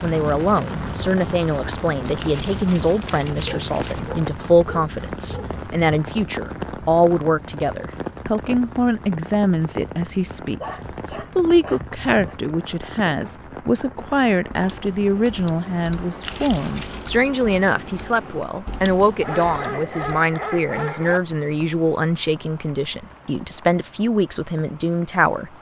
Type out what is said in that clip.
When they were alone, Sir Nathaniel explained that he had taken his old friend Mr. Salton into full confidence, and that in future all would work together. Tulkinghorn examines it as he speaks. The legal character which it has was acquired after the original hand was formed. Strangely enough, he slept well, and awoke at dawn with his mind clear and his nerves in their usual unshaken condition. To spend a few weeks with him at Doom Tower,